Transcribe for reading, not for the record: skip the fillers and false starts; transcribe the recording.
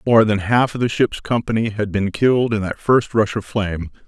More than half of the ship's company had been killed in that first rush of flame